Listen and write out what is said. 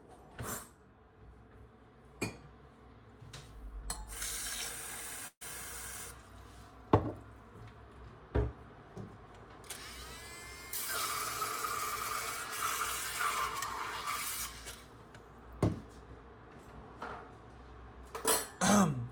(no speech)